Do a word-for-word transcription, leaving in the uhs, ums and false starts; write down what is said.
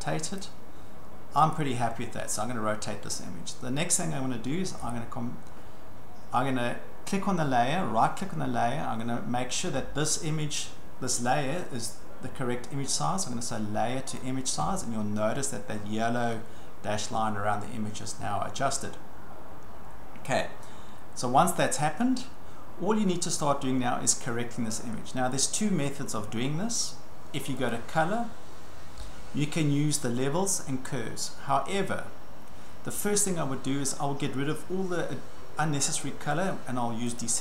rotated. I'm pretty happy with that, so I'm going to rotate this image. The next thing I'm going to do is I'm going to come, I'm going to click on the layer, right click on the layer. I'm going to make sure that this image, this layer is the correct image size. I'm going to say layer to image size, and you'll notice that that yellow dashed line around the image is now adjusted. Okay, so once that's happened, all you need to start doing now is correcting this image. Now there's two methods of doing this. If you go to color, you can use the levels and curves. However, the first thing I would do is I'll get rid of all the unnecessary color and I'll use desaturated.